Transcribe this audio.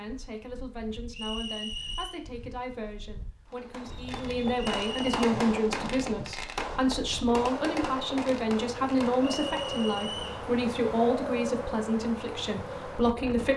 and take a little vengeance now and then as they take a diversion when it comes evenly in their way and is no hindrance to business. And such small, unimpassioned revenges have an enormous effect in life, running through all degrees of pleasant infliction, blocking the